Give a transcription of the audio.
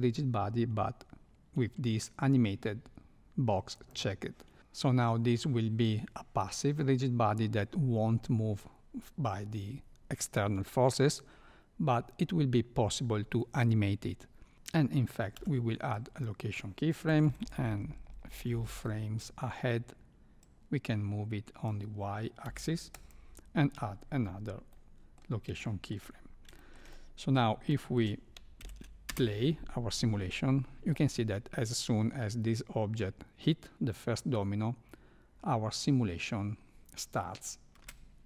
rigid body, but with this animated box checked. So now this will be a passive rigid body that won't move by the external forces, but it will be possible to animate it. And in fact, we will add a location keyframe, and a few frames ahead we can move it on the y-axis and add another location keyframe. So now if we play our simulation, you can see that as soon as this object hit the first domino, our simulation starts.